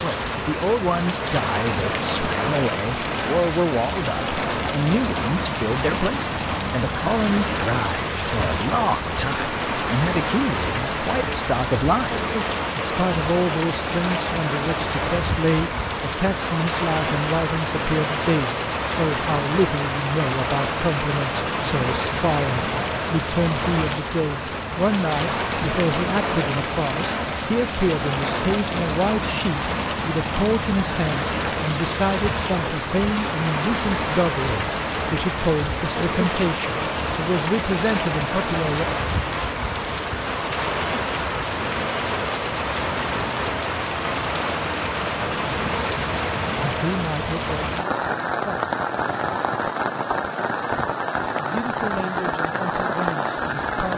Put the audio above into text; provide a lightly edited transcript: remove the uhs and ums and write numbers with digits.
The old ones died or swam away or were walled up, and new ones filled their places, and the colony thrived for a long time and had accumulated quite a stock of life. In spite of all the restraints under which the quest lay, the taxman's life and writings appeared daily. Oh, how little you know about compliments, Sir Squire, returned he of the day. One night, before he acted in the forest, he appeared on the stage in a white sheet, with a torch in his hand, and beside it some profane and indecent doggerel, which he called his recantation. It was represented in popular beautiful language and until